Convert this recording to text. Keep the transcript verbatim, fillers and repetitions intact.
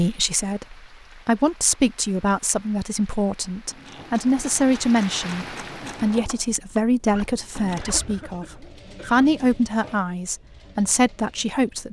she said. "I want to speak to you about something that is important and necessary to mention, and yet it is a very delicate affair to speak of." Fanny opened her eyes and said that she hoped that